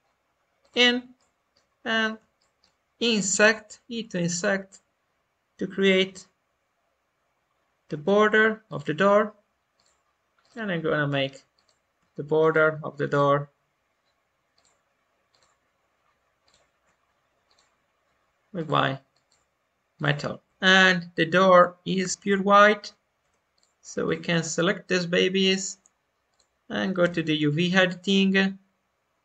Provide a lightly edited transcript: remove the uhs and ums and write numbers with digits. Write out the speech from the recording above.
in and insect, E to insect, to create the border of the door. And I'm gonna make the border of the door with my metal. And the door is pure white, so we can select these babies and go to the UV editing